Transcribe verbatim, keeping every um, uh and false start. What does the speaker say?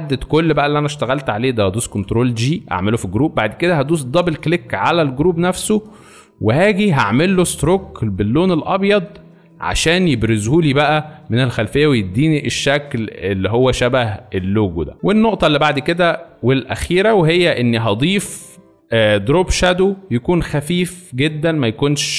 كل بقى اللي انا اشتغلت عليه ده هدوس كنترول جي اعمله في الجروب. بعد كده هدوس دبل كليك على الجروب نفسه وهاجي هعمل له ستروك باللون الابيض عشان يبرزه لي بقى من الخلفيه ويديني الشكل اللي هو شبه اللوجو ده. والنقطه اللي بعد كده والاخيره وهي اني هضيف دروب شادو يكون خفيف جدا ما يكونش